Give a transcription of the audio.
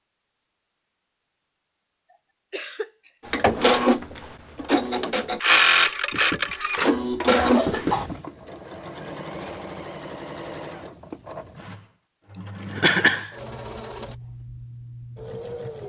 (no speech)